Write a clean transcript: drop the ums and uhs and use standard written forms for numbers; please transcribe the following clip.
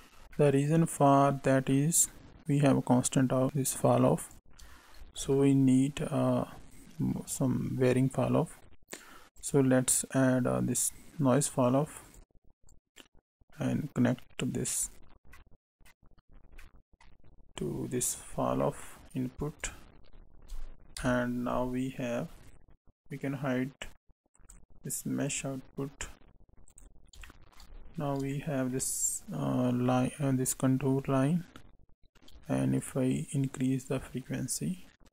The reason for that is we have a constant of this fall off, so we need some varying fall off. So let's add this noise fall off and connect this to this fall off input, and now we can hide this mesh output. Now we have this line, this contour line, and if I increase the frequency,